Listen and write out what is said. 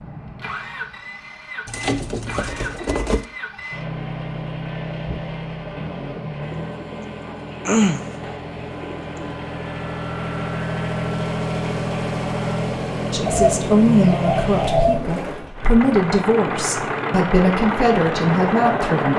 Which exist only among corrupt people, permitted divorce, had been a Confederate and had not threatened